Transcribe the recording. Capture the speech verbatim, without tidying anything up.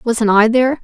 Wasn't I there?